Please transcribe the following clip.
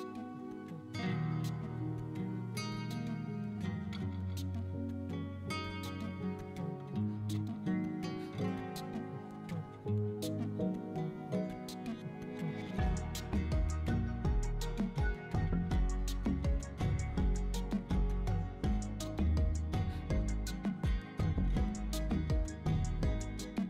(no speech)